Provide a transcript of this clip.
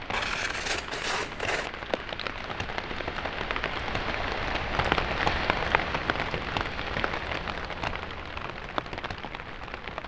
(no speech)